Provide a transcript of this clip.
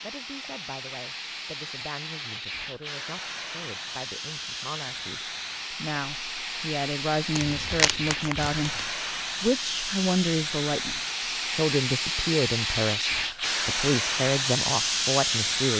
Let it be said, by the way, that this abandoned use of clothing was not discouraged by the ancient monarchy. Now, he added, rising in his stirrups and looking about him, which, I wonder, is the lightning? Children disappeared and perished. The police carried them off for what mysterious